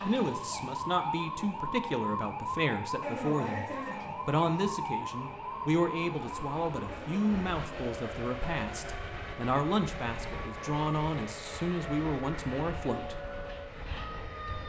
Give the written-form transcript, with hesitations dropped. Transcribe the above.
Canoeists must not be too particular about the fare set before them, but on this occasion we were able to swallow but a few mouthfuls of the repast, and our lunch basket was drawn on as soon as we were once more afloat.